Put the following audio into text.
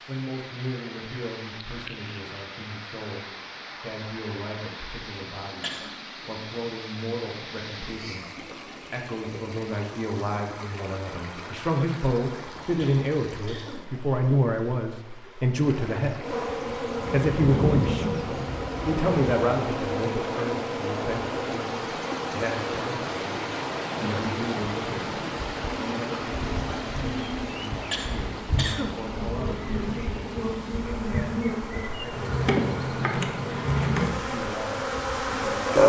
when most movies appear on first images are being sold as real life or particular values, or floating moral representations, echoes of those ideas lag in one another. A strong impulse fitted an arrow to it before I knew where I was and drew it to the head, as if he was going to shoot me. They tell me that rather than promote the courage to adventure first, that is downside, when you read and look at these representations of courage and of fear, or moral representations of man as a predator, you begin to see why, as I did,